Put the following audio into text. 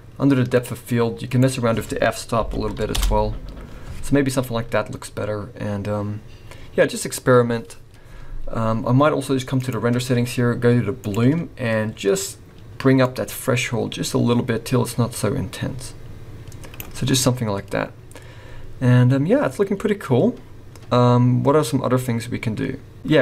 Under the depth of field, you can mess around with the f-stop a little bit as well. So maybe something like that looks better. And yeah, just experiment. I might also just come to the render settings here, go to the bloom, and just bring up that threshold just a little bit till it's not so intense. So just something like that. And yeah, it's looking pretty cool. What are some other things we can do? Yeah,